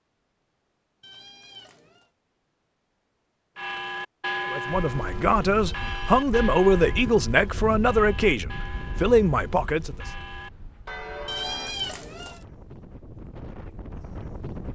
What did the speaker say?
With one of my garters, hung them over the eagle's neck for another occasion, filling my pockets at the